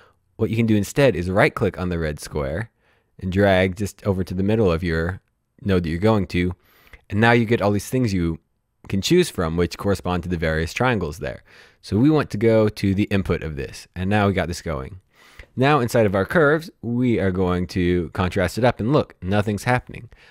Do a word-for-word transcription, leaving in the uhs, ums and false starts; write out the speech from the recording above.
What you can do instead is right click on the red square and drag just over to the middle of your node that you're going to. And now you get all these things you can choose from which correspond to the various triangles there. So we want to go to the input of this. And now we got this going. Now inside of our curves, we are going to contrast it up and look, nothing's happening.